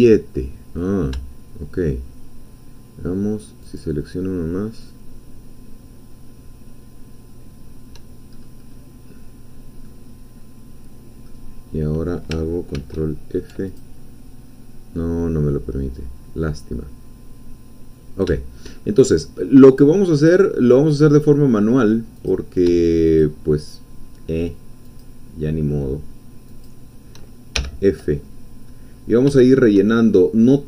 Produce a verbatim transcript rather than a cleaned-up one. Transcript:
siete. Ah, ok. Veamos si selecciono uno más. Y ahora hago control F. No, no me lo permite. Lástima. Ok, entonces lo que vamos a hacer, lo vamos a hacer de forma manual, porque pues, eh, ya ni modo. F. Y vamos a ir rellenando. No